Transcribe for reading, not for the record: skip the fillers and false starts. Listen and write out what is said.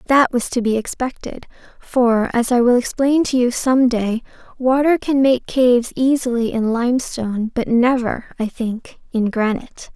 That was to be expected, for, as I will explain to you someday, water can make caves easily in limestone, but never, I think, in granite.